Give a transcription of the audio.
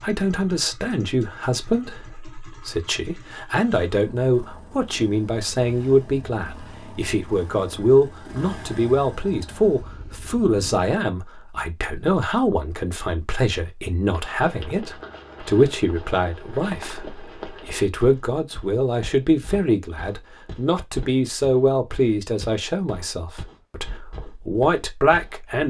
"I don't understand you, husband," said she, "and I don't know what you mean by saying you would be glad, if it were God's will not to be well pleased, for, fool as I am, I don't know how one can find pleasure in not having it." To which he replied, "Wife, if it were God's will, I should be very glad not to be so well pleased as I show myself. But white, black, and